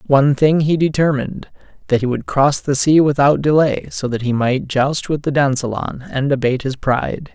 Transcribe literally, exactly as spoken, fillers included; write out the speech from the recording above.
One thing he determined, that he would cross the sea without delay, so that he might joust with the dansellon and abate his pride.